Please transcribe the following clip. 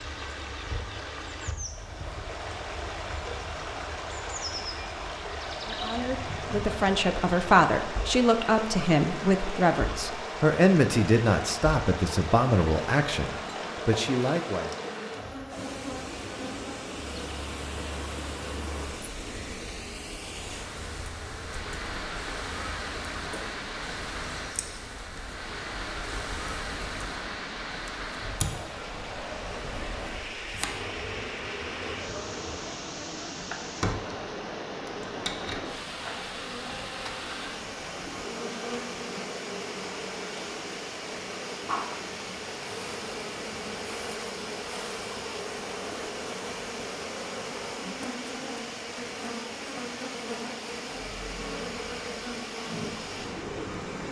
Honored with the friendship of her father, she looked up to him with reverence. Her enmity did not stop at this abominable action, but she likewise...